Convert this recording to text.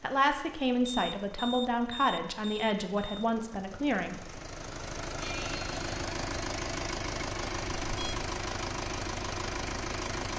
At last they came in sight of a tumble down cottage on the edge of what had once been a clearing.